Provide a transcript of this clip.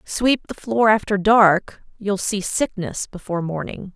Sweep the floor after dark, you'll see sickness before morning.